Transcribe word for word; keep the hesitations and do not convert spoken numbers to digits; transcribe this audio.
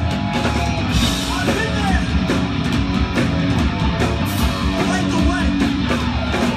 (no speech)